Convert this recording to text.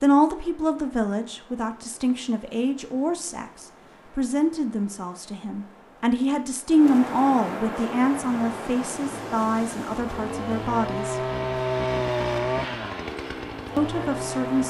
Then all the people of the village, without distinction of age or sex, presented themselves to him, and he had to sting them all with the ants on their faces, thighs, and other parts of their bodies. Motive of certain